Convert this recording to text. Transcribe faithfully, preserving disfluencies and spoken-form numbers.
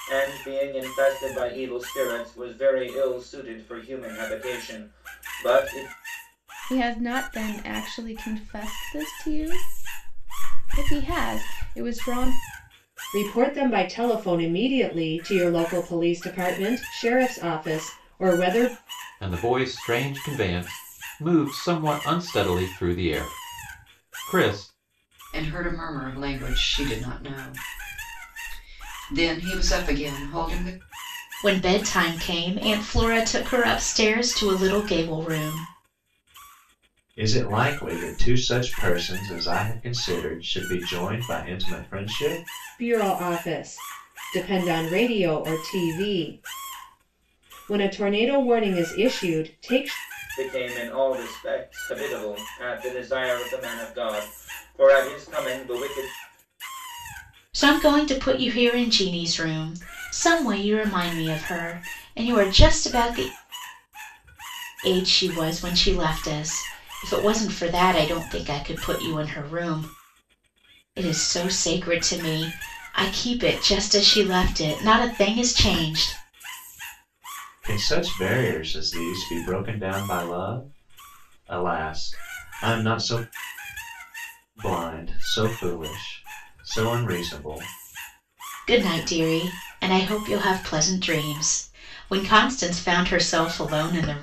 and being infested by evil spirits was very ill-suited for human habitation. But it... He has not then actually confessed this to you? If he has, it was drawn... Report them by telephone immediately to your local police department, sheriff's office, or whether... And the boy's strange conveyance moved somewhat unsteadily through the air. Chris... and heard a murmur of language she did not know. Then he was up again, holding the... When bedtime came, Aunt Flora took her upstairs to a little gable room. Is it likely that two such persons as I have considered should be joined by intimate friendship? Bureau office. Depend on radio or T V. When a tornado warning is issued, take... became in all respects habitable at the desire of the man of God, for at his coming the wicked... So I'm going to put you here in Jeannie's room. Some way you remind me of her, and you are just about the age she was when she left us. If it wasn't for that, I don't think I could put you in her room. It is so sacred to me. I keep it just as she left it. Not a thing has changed. Can such barriers as these be broken down by love? Alas, I am not so blind, so foolish, so unreasonable. Good night, dearie, and I hope you'll have pleasant dreams. When Constance found herself alone in the